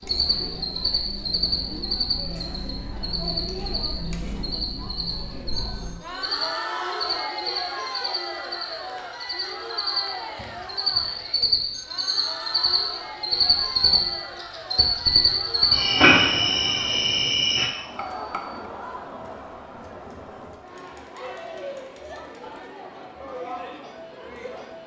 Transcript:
(no speech)